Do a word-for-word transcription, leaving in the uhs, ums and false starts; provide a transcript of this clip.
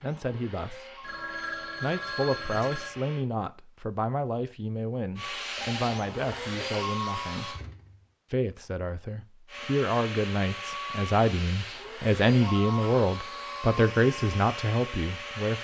Then said he thus: Knights full of prowess, slay me not, for by my life ye may win, and by my death ye shall win nothing. Faith, said Arthur, here are good knights, as I deem, as any be in the world, but their grace is not to help you, wherefore